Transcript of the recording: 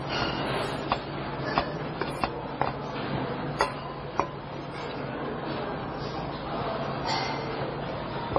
(no speech)